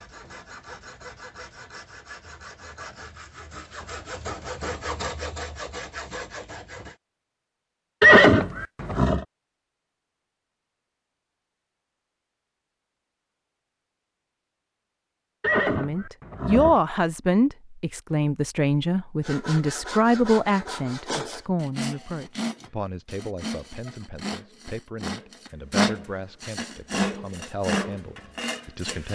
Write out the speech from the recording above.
"Your husband!" exclaimed the stranger, with an indescribable accent of scorn and reproach. Upon his table I saw pens and pencils, paper and ink, and a battered brass candlestick with a common tallow candle. His discontent